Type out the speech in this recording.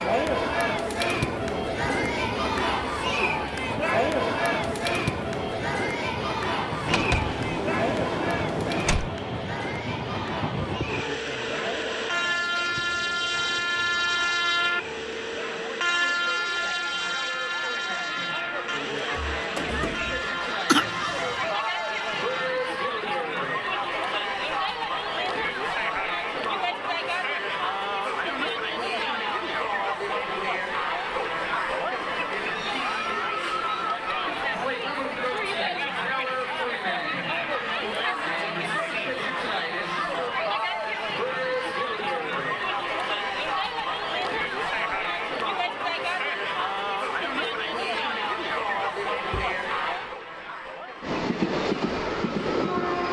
(no speech)